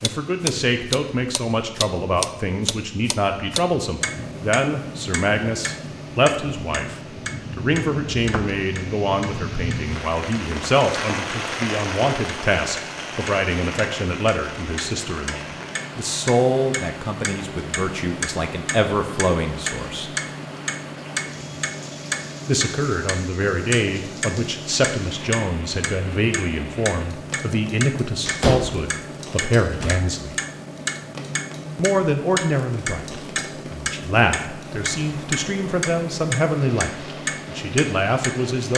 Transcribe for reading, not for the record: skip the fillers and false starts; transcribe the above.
And for goodness sake, don't make so much trouble about things which need not be troublesome. Then Sir Magnus left his wife to ring for her chambermaid and go on with her painting, while he himself undertook the unwanted task of writing an affectionate letter to his sister-in-law. The soul that accompanies with virtue is like an ever-flowing source. This occurred on the very day on which Septimus Jones had been vaguely informed of the iniquitous falsehood of Harry Annesley. More than ordinarily bright. When she laughed, there seemed to stream from them some heavenly light. When she did laugh, it was as though